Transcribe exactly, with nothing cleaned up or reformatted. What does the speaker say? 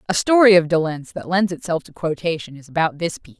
A story of Dolenz that lends itself to quotation is about this piece.